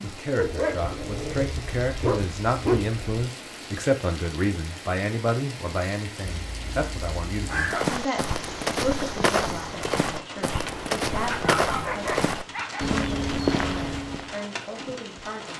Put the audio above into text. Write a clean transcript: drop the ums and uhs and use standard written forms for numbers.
Character shock. What strikes a character is not to be influenced, except on good reason, by anybody or by anything. That's what I want you to do. Okay, look at the book out there in the church. It's that very closely in front of